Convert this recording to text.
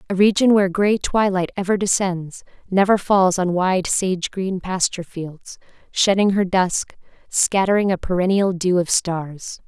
a region where gray twilight ever descends, never falls on wide sage-green pasture fields, shedding her dusk, scattering a perennial dew of stars.